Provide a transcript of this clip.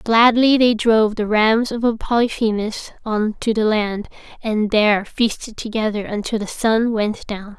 Gladly they drove the rams of Polyphemus on to the land, and there feasted together until the sun went down.